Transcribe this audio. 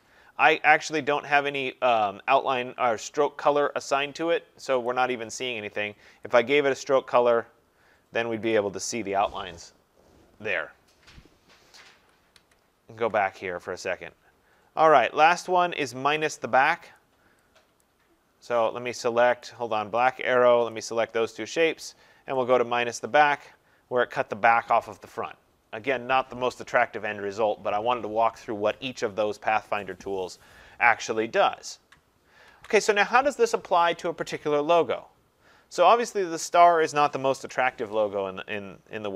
I actually don't have any outline or stroke color assigned to it, so we're not even seeing anything. If I gave it a stroke color, then we'd be able to see the outlines there. Go back here for a second. All right, last one is minus the back. So let me select, hold on, black arrow, let me select those two shapes, and we'll go to minus the back, where it cut the back off of the front. Again, not the most attractive end result, but I wanted to walk through what each of those Pathfinder tools actually does. Okay, so now how does this apply to a particular logo? So obviously the star is not the most attractive logo in the